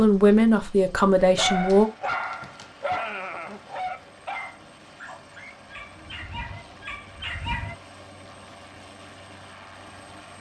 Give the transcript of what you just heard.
women off the accommodation wall.